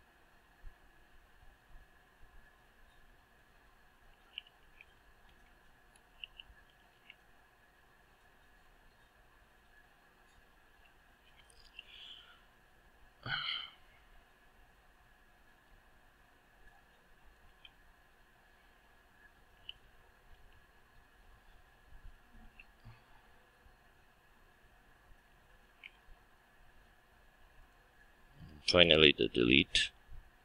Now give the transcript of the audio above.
Finally, the delete.